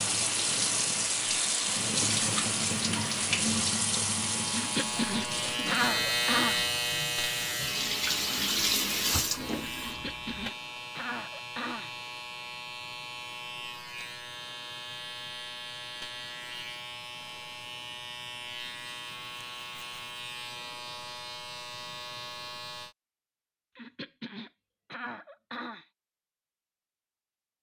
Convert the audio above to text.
(no speech)